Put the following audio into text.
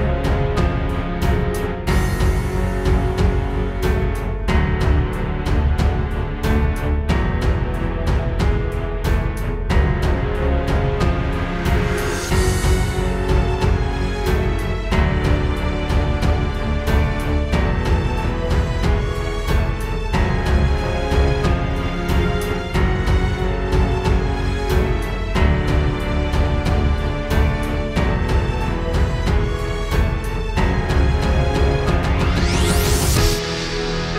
(no speech)